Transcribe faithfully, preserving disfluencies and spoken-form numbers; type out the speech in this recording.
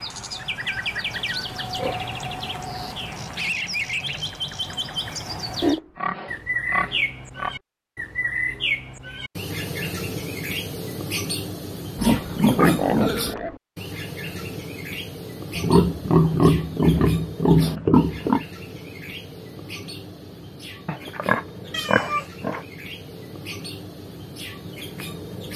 (no speech)